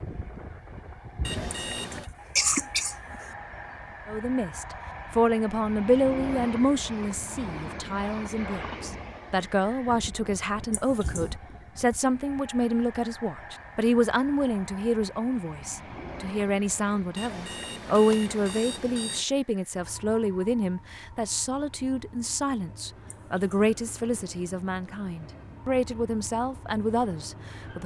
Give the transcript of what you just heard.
Oh, the mist, falling upon the billowy and motionless sea of tiles and blocks. That girl, while she took his hat and overcoat, said something which made him look at his watch, but he was unwilling to hear his own voice, to hear any sound whatever, owing to a vague belief shaping itself slowly within him that solitude and silence are the greatest felicities of mankind, created with himself and with others, with